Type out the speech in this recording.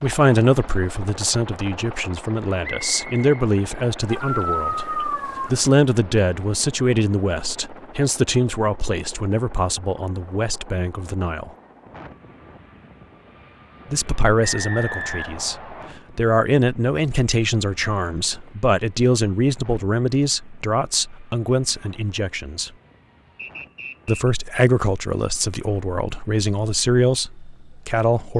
We find another proof of the descent of the Egyptians from Atlantis, in their belief as to the underworld. This land of the dead was situated in the west, hence the tombs were all placed, whenever possible, on the west bank of the Nile. This papyrus is a medical treatise. There are in it no incantations or charms, but it deals in reasonable remedies, draughts, unguents, and injections. The first agriculturalists of the Old World, raising all the cereals, cattle,